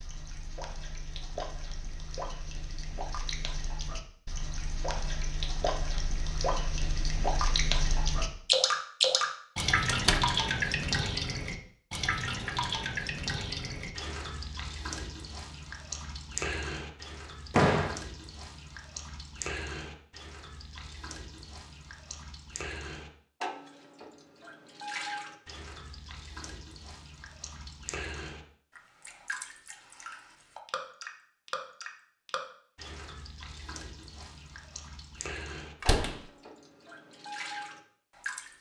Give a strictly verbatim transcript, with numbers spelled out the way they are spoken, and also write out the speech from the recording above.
(no speech)